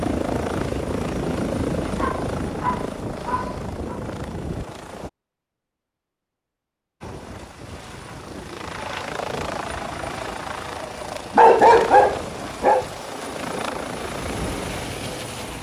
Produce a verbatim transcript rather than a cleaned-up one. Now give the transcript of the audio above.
(no speech)